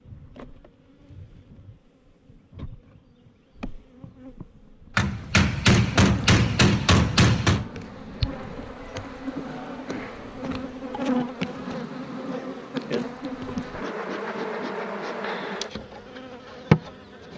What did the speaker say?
Yes.